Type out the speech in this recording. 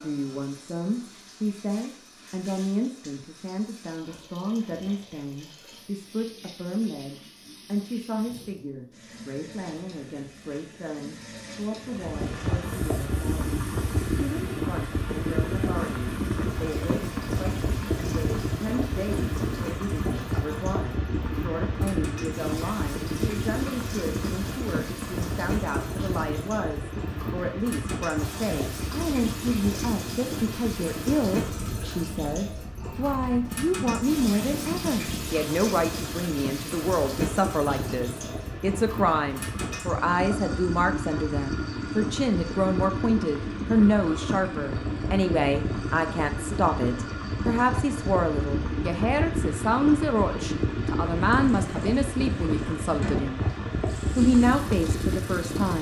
"Do you want some?" he said, and on the instant his hand had found a strong, deadly stone, his foot a firm ledge, and she saw his figure, grey flannel against grey stone, go up the wall towards the other side. He went at once to the girl authorities. They had waited questions and waited 10 days before he discovered why. Short of owning to his own lie, he had done what he could to ensure his being found out for the lie it was, or at least for a mistake. "I won't give you up just because you're ill," she said. "Why, you want me more than ever." "He had no right to bring me into the world to suffer like this. It's a crime." Her eyes had blue marks under them. Her chin had grown more pointed, her nose sharper. "Anyway, I can't stop it." Perhaps he swore a little. "You heard the sounds of Roach. The other man must have been asleep when you consulted him." Whom he now faced for the first time.